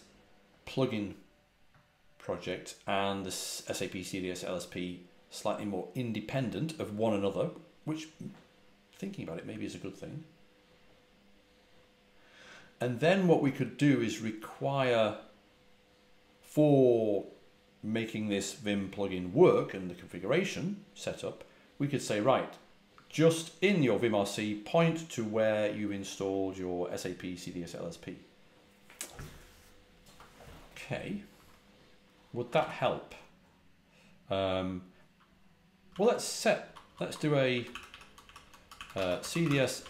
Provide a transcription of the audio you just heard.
plugin project and the SAP CDS LSP slightly more independent of one another, which, thinking about it, maybe is a good thing. And then what we could do is require, for making this Vim plugin work and the configuration set up, we could say, right, just in your vimrc, point to where you installed your SAP CDS LSP. Okay, would that help? Well, let's do a CDS